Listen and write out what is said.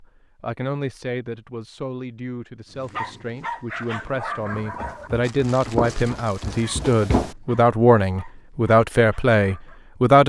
I can only say that it was solely due to the self-restraint which you impressed on me that I did not wipe him out as he stood, without warning, without fair play, without